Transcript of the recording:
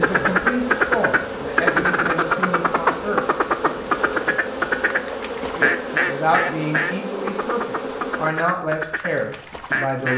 There's a complete storm as it is never seen on Earth, without being equally perfect, are not less cherished by those